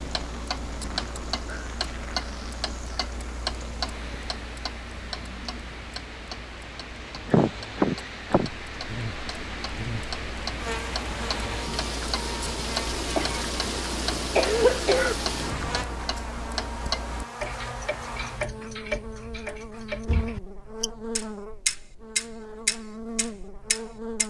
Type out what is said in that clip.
(no speech)